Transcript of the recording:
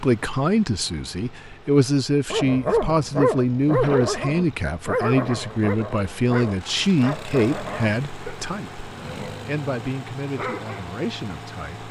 kind to Susie. It was as if she positively knew her as handicapped for any disagreement by feeling that she, Kate, had type. And by being committed to admiration of type,